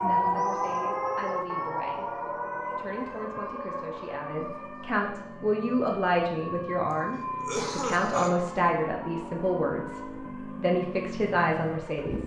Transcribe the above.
Now that we're saying I will lead the way. Turning towards Monte Cristo, she added, Count, will you oblige me with your arm? The Count almost staggered at these simple words. Then he fixed his eyes on Mercedes.